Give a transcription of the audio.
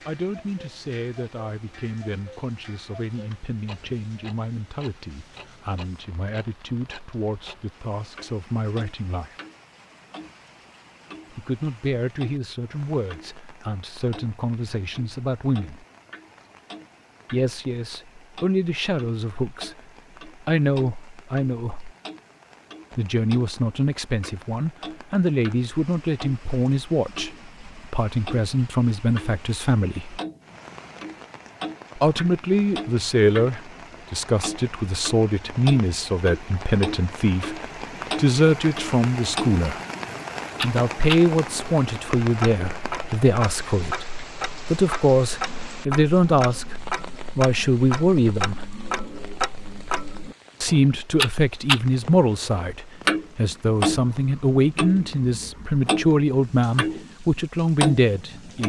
I don't mean to say that I became then conscious of any impending change in my mentality and in my attitude towards the tasks of my writing life. He could not bear to hear certain words and certain conversations about women. Yes, only the shadows of hooks. I know. The journey was not an expensive one, and the ladies would not let him pawn his watch, a parting present from his benefactor's family. Ultimately, the sailor, disgusted with the sordid meanness of that impenitent thief, deserted from the schooner. And I'll pay what's wanted for you there, if they ask for it. But of course, if they don't ask, why should we worry them? Seemed to affect even his moral side, as though something had awakened in this prematurely old man which had long been dead